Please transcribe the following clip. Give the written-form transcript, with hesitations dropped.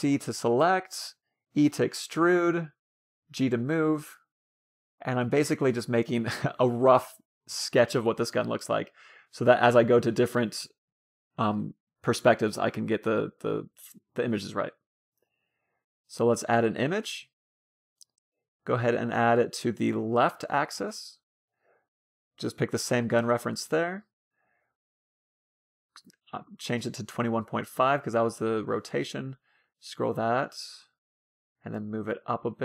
D to select, E to extrude, G to move, and I'm basically just making a rough sketch of what this gun looks like, so that as I go to different perspectives, I can get the images right. So let's add an image. Go ahead and add it to the left axis. Just pick the same gun reference there. Change it to 21.5 because that was the rotation. Scroll that and then move it up a bit.